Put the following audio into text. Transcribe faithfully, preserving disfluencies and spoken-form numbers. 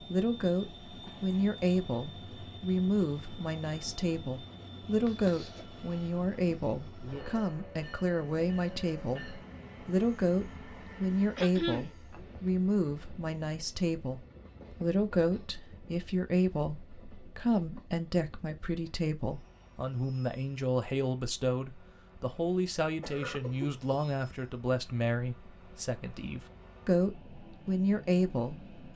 Little goat, when you're able, remove my nice table. Little goat, when you are able, come and clear away my table. Little goat, when you're able, remove my nice table. Little goat, if you're able, come and deck my pretty table. On whom the angel hail bestowed the holy salutation used long after to blessed Mary, second Eve. Goat, when you're able,